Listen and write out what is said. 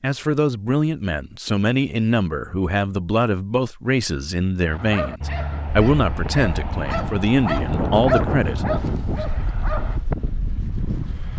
As for those brilliant men, so many in number, who have the blood of both races in their veins, I will not pretend to claim for the Indian all the credit